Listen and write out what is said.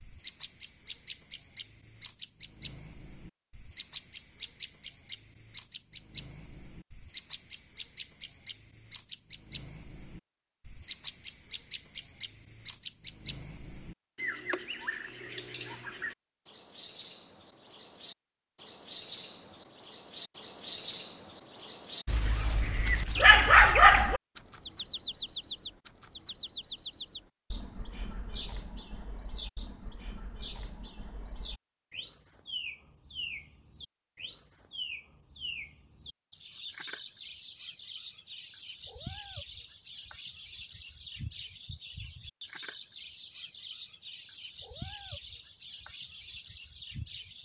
(no speech)